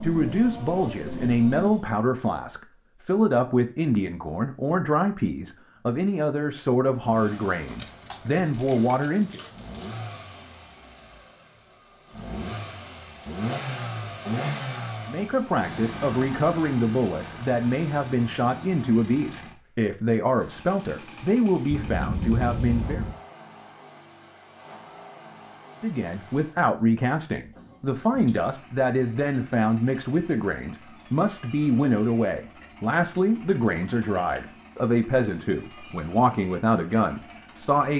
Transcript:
To reduce bulges in a metal powder flask, fill it up with Indian corn or dry peas of any other sort of hard grain. Then pour water into it. Make a practice of recovering the bullets that may have been shot into a beast. If they are of spelter, they will be found to have been very again without recasting. The fine dust that is then found mixed with the grains must be winnowed away. Lastly, the grains are dried. Of a peasant who, when walking without a gun, saw a